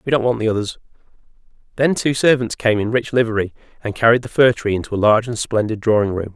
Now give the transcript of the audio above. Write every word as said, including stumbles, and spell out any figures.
We don't want the others." Then two servants came in rich livery, and carried the fir tree into a large and splendid drawing room.